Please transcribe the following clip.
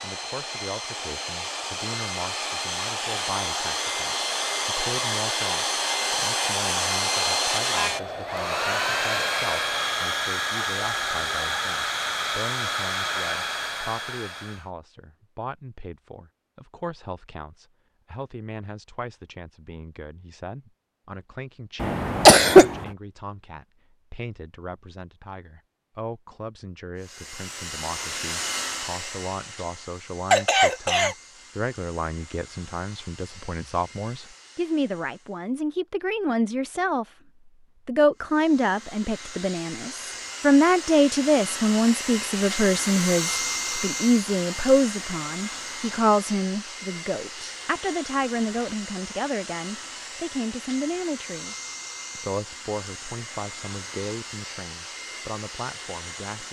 In the course of the altercation, the Dean remarked that he might as well buy the taxicab. He paid and walked off. The next morning he entered his private office to find the taxicab itself in a state easily occupied by his guest. Bearing the signs read, "Property of Dean Hollister, bought and paid for." "Of course health counts. A healthy man has twice the chance of being good," he said. On a clanking chain, a large angry tomcat, painted to represent a tiger. "Oh, clubs injurious to Princeton democracy. Cost a lot, draw social lines, take time. The regular line you get sometimes from disappointed sophomores." "Give me the ripe ones and keep the green ones yourself." The goat climbed up and picked the bananas. From that day to this, when one speaks of a person who has been easily imposed upon, he calls him the goat. After the tiger and the goat had come together again, they came to some banana trees. Phyllis bore her 25 summers daily from the train, but on the platform, a gas